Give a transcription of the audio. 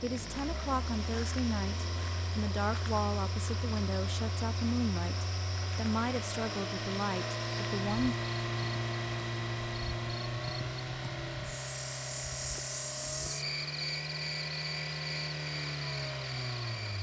It is 10 o'clock on Thursday night, and the dark wall opposite the window shuts out the moonlight that might have struggled with the light of the one.